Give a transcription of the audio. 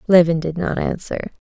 Levin did not answer.